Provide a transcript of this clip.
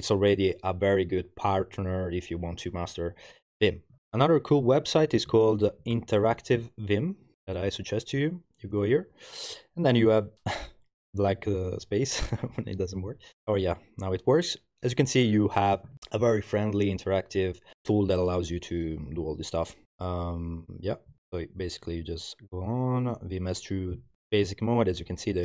it's already a very good partner if you want to master Vim. Another cool website is called Interactive Vim that I suggest to you. You go here, and then you have black space when it doesn't work. Oh yeah, now it works. As you can see, you have a very friendly interactive tool that allows you to do all this stuff. Yeah, so basically you just go on VMS through basic mode. As you can see,